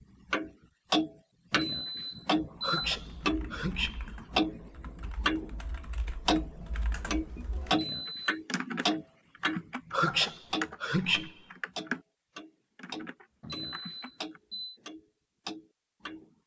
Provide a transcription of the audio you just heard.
(no speech)